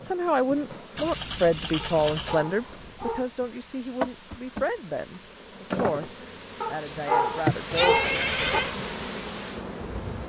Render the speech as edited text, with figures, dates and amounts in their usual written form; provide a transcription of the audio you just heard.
Somehow I wouldn't want Fred to be tall and slender, because don't you see he wouldn't be Fred then? Of course," added Diana rather dolefully.